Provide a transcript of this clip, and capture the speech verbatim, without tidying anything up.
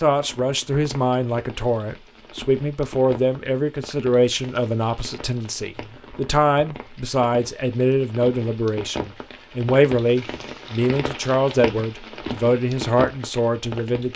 Thoughts rushed through his mind like a torrent, sweeping before them every consideration of an opposite tendency. The time, besides, admitted of no deliberation, and Waverley, kneeling to Charles Edward, devoted his heart and sword to the vindication